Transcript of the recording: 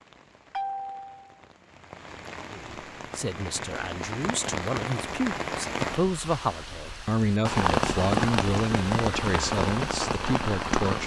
said Mr. Andrews to one of his pupils at the close of a holiday. Army nothing but flogging, drilling, and military settlements. The people are tortured.